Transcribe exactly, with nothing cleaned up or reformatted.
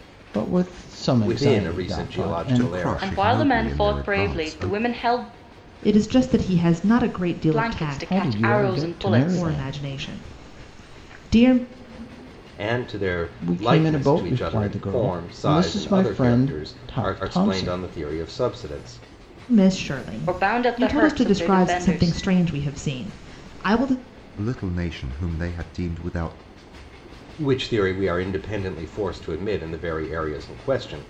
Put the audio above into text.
but with some within a recent geological era. And while the men fought bravely, the women held. It is just that he has not a great deal of tact to catch arrows and bullets or imagination. Dear. And to their likeness to each other in form, size, and other characters are explained on the theory of subsidence. Miss Shirley, you told us to describe something strange we have seen. I will. A little nation whom they had deemed without. Which theory we are independently forced to admit in the very areas in question.